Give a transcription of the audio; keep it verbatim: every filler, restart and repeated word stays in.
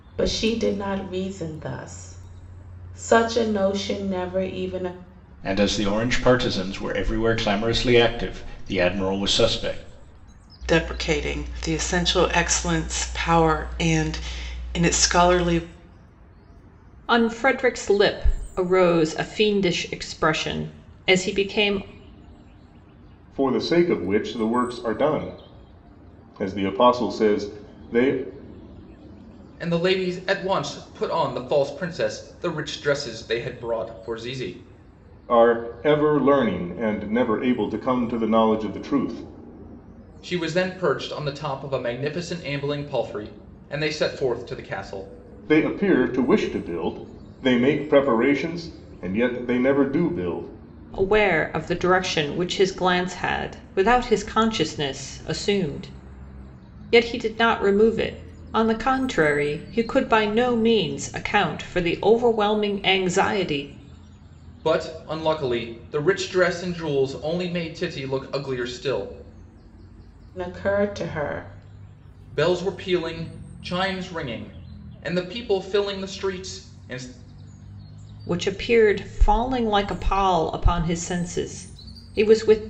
But she did not reason thus. Such a notion never even... And as the Orange partisans were everywhere clamorously active, the Admiral was suspect. Deprecating the essential excellence, power, and, in its scholarly... On Frederick's lip arose a fiendish expression, as he became... For the sake of which the works are done. As the Apostle says, they... And the ladies at once put on the false princess the rich dresses they had brought for Zizi. Are ever learning and never able to come to the knowledge of the truth. She was then perched on the top of a magnificent ambling palfrey, and they set forth to the castle. They appear to wish to build, they make preparations, and yet they never do build. Aware of the direction which his glance had, without his consciousness, assumed. Yet he did not remove it. On the contrary, he could by no means account for the overwhelming anxiety. But, unluckily, the rich dress and jewels only made Titty look uglier still. It occurred to her. Bells were pealing, chimes ringing, and the people filling the streets, and... which appeared falling like a pall upon his senses. It was with